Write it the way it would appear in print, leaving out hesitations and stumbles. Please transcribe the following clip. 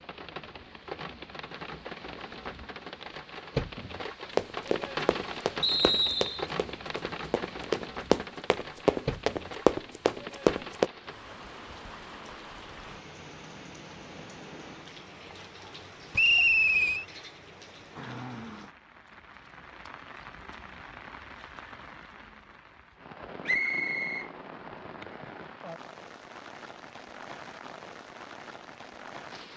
(no speech)